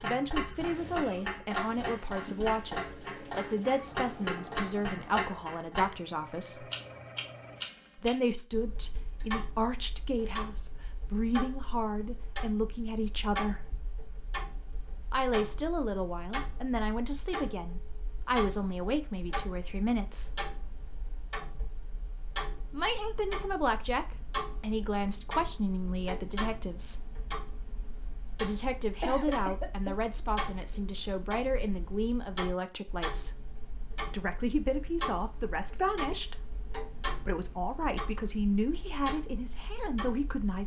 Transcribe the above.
The bench was fitted with a lathe, and on it were parts of watches, like the dead specimens preserved in alcohol in a doctor's office. Then they stood in the arched gatehouse, breathing hard and looking at each other. I lay still a little while, and then I went to sleep again. I was only awake maybe 2 or 3 minutes. Might have been from a blackjack, and he glanced questioningly at the detectives. The detective held it out, and the red spots on it seemed to show brighter in the gleam of the electric lights. Directly he bit a piece off, the rest vanished. But it was all right, because he knew he had it in his hand, though he could neither